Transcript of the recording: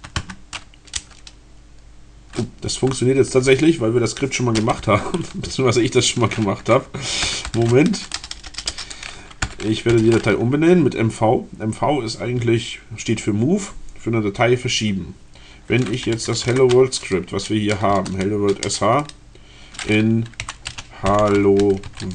Das funktioniert jetzt tatsächlich, weil wir das Skript schon mal gemacht haben, beziehungsweise ich das schon mal gemacht habe. Moment. Ich werde die Datei umbenennen mit MV. MV ist eigentlich, steht für Move, für eine Datei verschieben. Wenn ich jetzt das Hello World Skript, was wir hier haben, Hello World SH, in Hallo